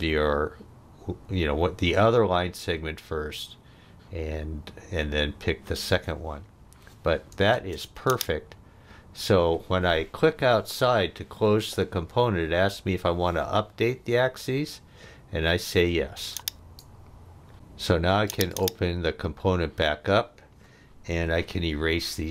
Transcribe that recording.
what the other line segment first, and then pick the second one. But that is perfect. So when I click outside to close the component, it asks me if I want to update the axes, and I say yes. So now I can open the component back up, and I can erase these